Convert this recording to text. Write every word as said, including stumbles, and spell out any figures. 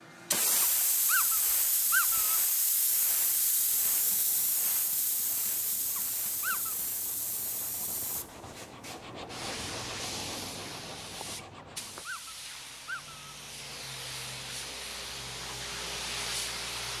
(no speech)